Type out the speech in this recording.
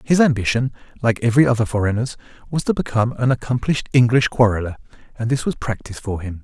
His ambition, like every other foreigner's, was to become an accomplished English quarreller, and this was practice for him.